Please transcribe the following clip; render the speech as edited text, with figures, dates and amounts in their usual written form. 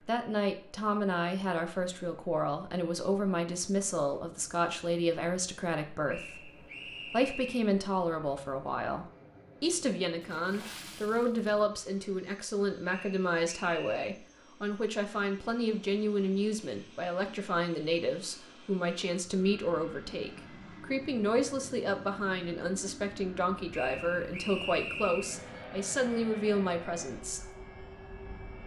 That night, Tom and I had our first real quarrel, and it was over my dismissal of the Scotch lady of aristocratic birth. Life became intolerable for a while. East of Yennekan, the road develops into an excellent macadamized highway, on which I find plenty of genuine amusement by electrifying the natives, whom I chance to meet or overtake. Creeping noiselessly up behind an unsuspecting donkey driver until quite close, I suddenly reveal my presence.